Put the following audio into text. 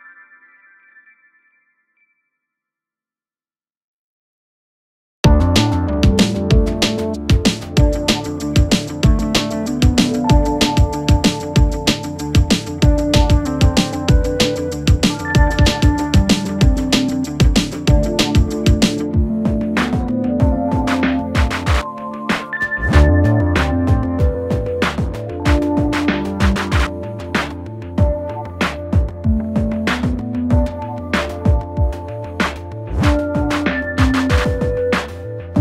(no speech)